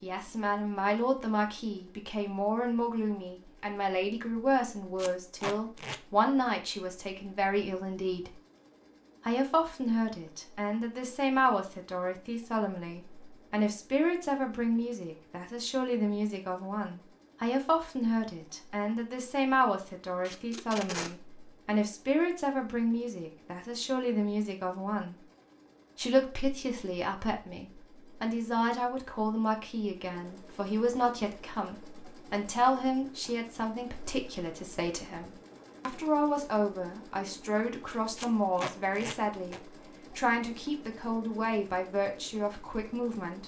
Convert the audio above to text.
Yes, madam, my lord the Marquis became more and more gloomy, and my lady grew worse and worse, till one night she was taken very ill indeed. I have often heard it, and at this same hour, said Dorothy solemnly, and if spirits ever bring music, that is surely the music of one. I have often heard it, and at this same hour, said Dorothy solemnly, and if spirits ever bring music, that is surely the music of one. She looked piteously up at me, and desired I would call the Marquis again, for he was not yet come, and tell him she had something particular to say to him. After all was over, I strode across the moors very sadly, trying to keep the cold away by virtue of quick movement.